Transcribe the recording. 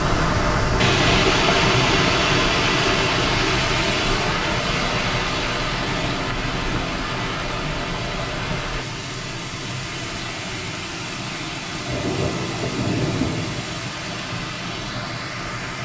(no speech)